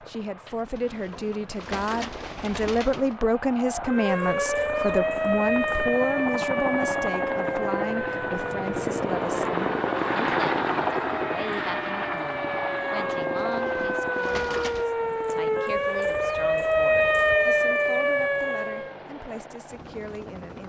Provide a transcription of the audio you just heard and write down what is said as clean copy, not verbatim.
She had forfeited her duty to God and deliberately broken His commandments for the one poor, miserable mistake of flying with Francis Levison. Until, way back in the corner, went a long pasteboard box, tied carefully with strong cord. Hassan folded up the letter and placed it securely in an